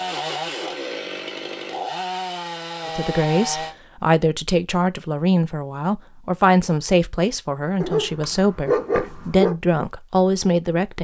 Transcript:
to the Greys, either to take charge of Lorraine for a while, or find some safe place for her until she was sober. Dead drunk always made the reckoning.